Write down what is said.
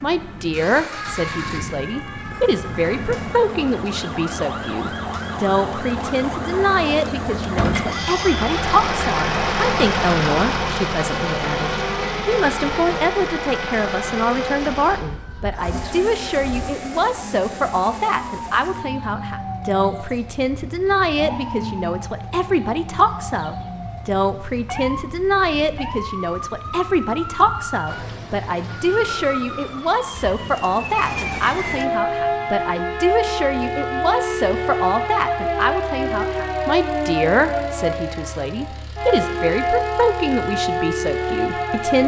"My dear," said he to his lady, "it is very provoking that we should be so few." "Don't pretend to deny it, because you know it's what everybody talks of. I think, Elinor," she presently added, "we must employ Edward to take care of us on our return to Barton. But I do assure you it was so for all that, and I will tell you how it happened." "Don't pretend to deny it, because you know it's what everybody talks of." "Don't pretend to deny it, because you know it's what everybody talks of." "But I do assure you it was so for all that, and I will tell you how it happened." "But I do assure you it was so for all that, and I will tell you how it happened." "My dear," said he to his lady, "it is very provoking that we should be so few."